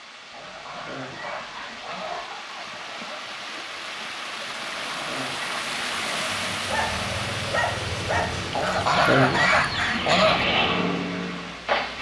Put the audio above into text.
(no speech)